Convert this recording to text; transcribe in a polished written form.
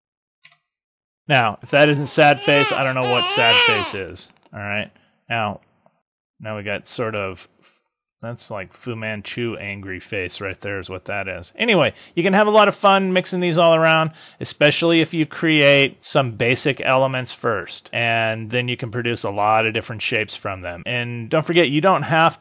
Now, if that isn't sad face, I don't know what sad face is. All right. Now we got sort of, that's like Fu Manchu angry face right there is what that is. Anyway, you can have a lot of fun mixing these all around, especially if you create some basic elements first. And then you can produce a lot of different shapes from them. And don't forget, you don't have